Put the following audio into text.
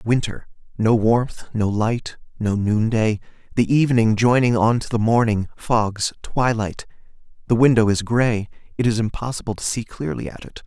Winter. No warmth, no light, no noonday, the evening joining on to the morning, fogs, twilight. The window is gray. It is impossible to see clearly at it.